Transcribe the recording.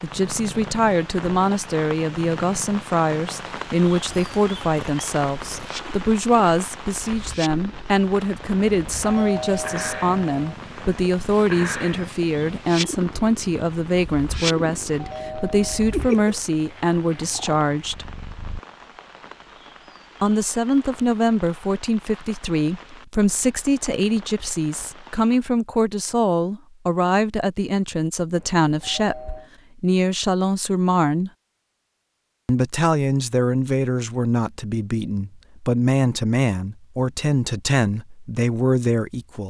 The gypsies retired to the monastery of the Augustin friars, in which they fortified themselves. The bourgeois besieged them and would have committed summary justice on them, but the authorities interfered, and some 20 of the vagrants were arrested, but they sued for mercy and were discharged. On the 7th of November 1453, from 60 to 80 gypsies, coming from Courtesaulx, arrived at the entrance of the town of Cheppes, near Chalon-sur-Marne. In battalions their invaders were not to be beaten, but man to man, or 10 to 10, they were their equals.